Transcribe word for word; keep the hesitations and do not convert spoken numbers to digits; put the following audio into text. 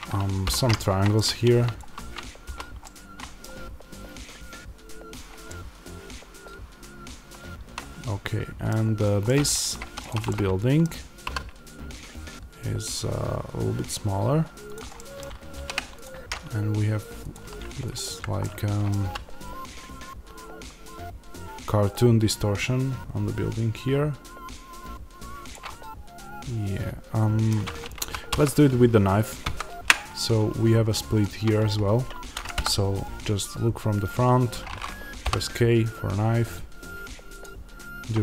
um, some triangles here. Okay, and the base of the building is uh, a little bit smaller, and we have this like um, cartoon distortion on the building here. Yeah, um, let's do it with the knife. So we have a split here as well. So just look from the front, press K for a knife.